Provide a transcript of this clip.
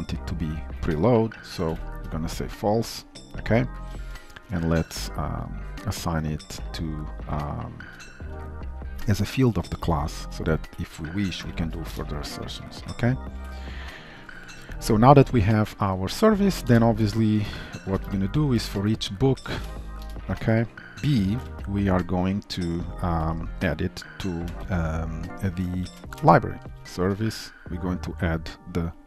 want it to be preload, so we're gonna say false. Okay, and let's assign it to as a field of the class, so that if we wish we can do further assertions. Okay, so now that we have our service, then obviously what we're going to do is for each book, okay, B, we are going to add it to the library service. We're going to add the